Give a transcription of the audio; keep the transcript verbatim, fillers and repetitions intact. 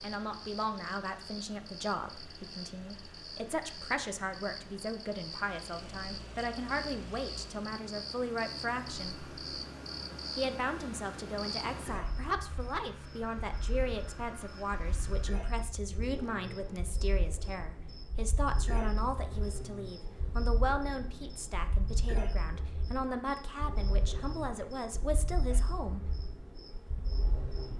And I'll not be long now about finishing up the job, he continued. It's such precious hard work to be so good and pious all the time, that I can hardly wait till matters are fully ripe for action. He had bound himself to go into exile, perhaps for life, beyond that dreary expanse of waters which impressed his rude mind with mysterious terror. His thoughts ran on all that he was to leave, on the well-known peat stack and potato ground, and on the mud cabin which, humble as it was, was still his home.